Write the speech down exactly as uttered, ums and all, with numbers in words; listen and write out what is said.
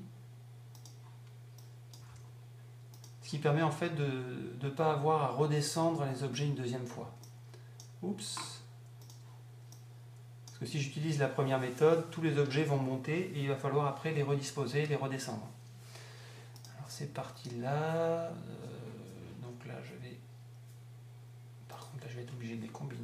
Ce qui permet en fait de ne pas avoir à redescendre les objets une deuxième fois. Oups. Parce que si j'utilise la première méthode, tous les objets vont monter et il va falloir après les redisposer, les redescendre. Alors c'est parti là. Euh, donc là je vais... Par contre là je vais être obligé de les combiner.